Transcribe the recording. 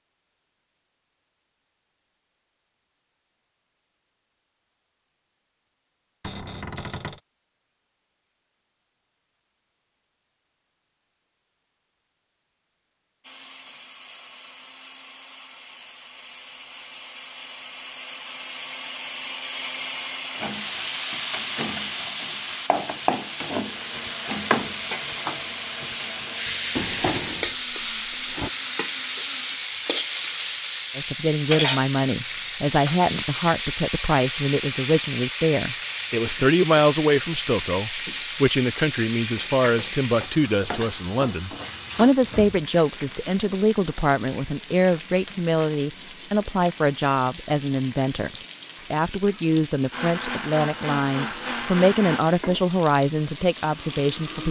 Of getting rid of my money, as I hadn't the heart to cut the price when it was originally fair. It was 30 miles away from Stokoe, which in the country means as far as Timbuktu does to us in London. One of his favorite jokes is to enter the legal department with an air of great humility and apply for a job as an inventor. Afterward used on the French Atlantic lines for making an artificial horizon to take observations for